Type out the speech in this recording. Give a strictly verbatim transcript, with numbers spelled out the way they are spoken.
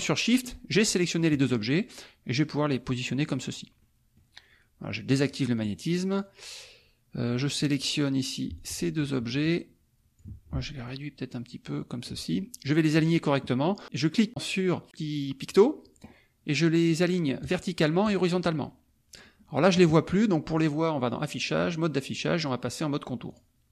sur Shift, j'ai sélectionné les deux objets, et je vais pouvoir les positionner comme ceci. Voilà, je désactive le magnétisme, euh, je sélectionne ici ces deux objets, moi, je les réduis peut-être un petit peu comme ceci, je vais les aligner correctement, je clique sur petit picto, et je les aligne verticalement et horizontalement. Alors là je les vois plus, donc pour les voir on va dans affichage, mode d'affichage, et on va passer en mode contour.